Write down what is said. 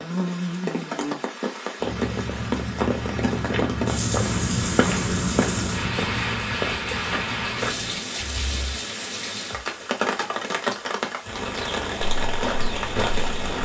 (no speech)